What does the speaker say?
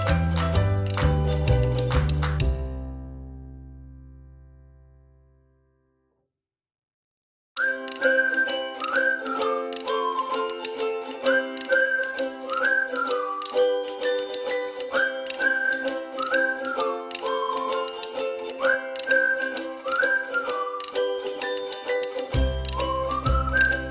(no speech)